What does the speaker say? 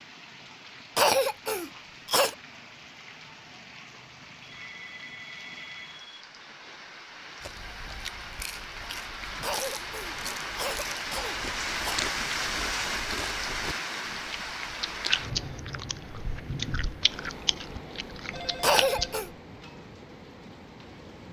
(no speech)